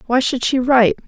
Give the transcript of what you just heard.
Why should she write?